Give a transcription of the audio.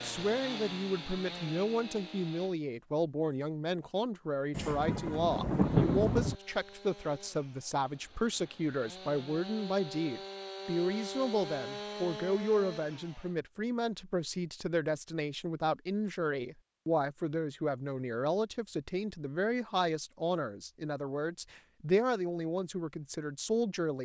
swearing that he would permit no one to humiliate well-born young men contrary to writing law. Eumolpus checked the threats of the savage persecutors by word and by deed. Be reasonable then, forego your revenge, and permit free men to proceed to their destination without injury. Why, for those who have no near relatives attain to the very highest honors. In other words, they are the only ones who were considered soldierly,